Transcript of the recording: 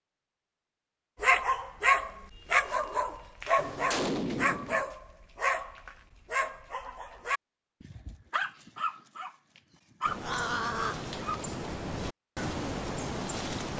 (no speech)